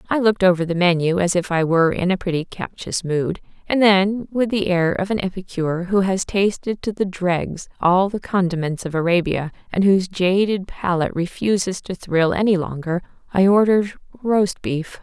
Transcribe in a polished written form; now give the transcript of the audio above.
I looked over the menu as if I were in a pretty captious mood, and then, with the air of an epicure who has tasted to the dregs all the condiments of Arabia and whose jaded palate refuses to thrill any longer, I ordered roast beef.